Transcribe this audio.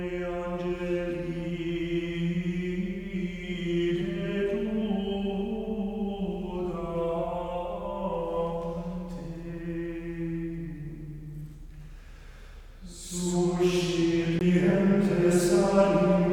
(no speech)